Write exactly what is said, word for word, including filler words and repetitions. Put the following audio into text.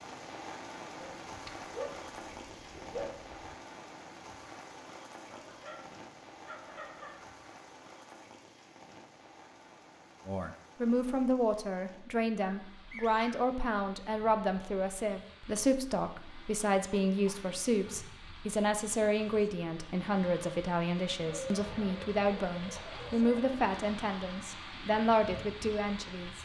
More. Remove from the water, drain them, grind or pound and rub them through a sieve. The soup stock, besides being used for soups, is a necessary ingredient in hundreds of Italian dishes. Of meat without bones. Remove the fat and tendons, then lard it with two anchovies.